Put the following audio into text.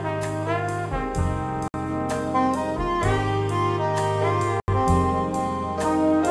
(no speech)